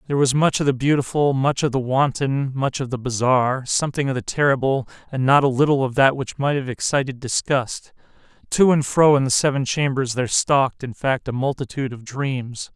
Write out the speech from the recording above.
There was much of the beautiful, much of the wanton, much of the bizarre, something of the terrible, and not a little of that which might have excited disgust. To and fro in the 7 chambers there stalked, in fact, a multitude of dreams.